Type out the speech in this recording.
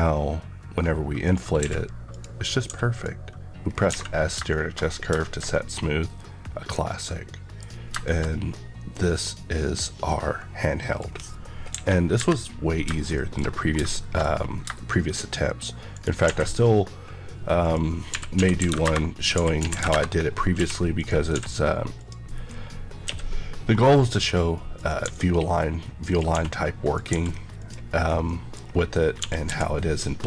Now, whenever we inflate it, it's just perfect. We press S during a test curve to set smooth, a classic. And this is our handheld. And this was way easier than the previous attempts. In fact, I still may do one showing how I did it previously, because it's the goal is to show view align type working with it and how it is in